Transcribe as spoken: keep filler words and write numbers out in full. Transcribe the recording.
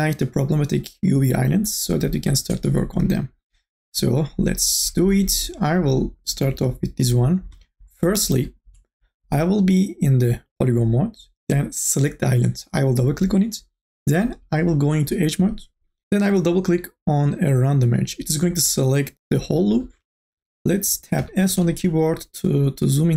the problematic U V islands so that we can start to work on them. So let's do it. I will start off with this one. Firstly, I will be in the polygon mode, then select the island. I will double click on it. Then I will go into edge mode. Then I will double click on a random edge. It is going to select the whole loop. Let's tap S on the keyboard to, to zoom in